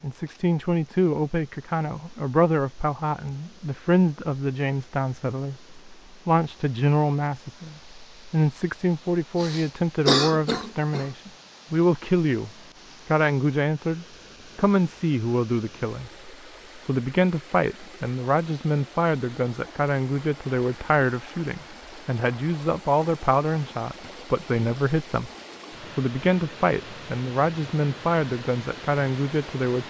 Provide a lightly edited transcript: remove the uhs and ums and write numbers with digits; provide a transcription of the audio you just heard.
In 1622, Ope Cacano, a brother of Powhatan, the friend of the Jamestown settlers, launched a general massacre, and in 1644 he attempted a war of extermination. "We will kill you," Kara and Guja answered. "Come and see who will do the killing." So they began to fight, and the Raja's men fired their guns at Kara and Guja till they were tired of shooting, and had used up all their powder and shot, but they never hit them. So they began to fight, and the Raja's men fired their guns at Kara and Guja till they were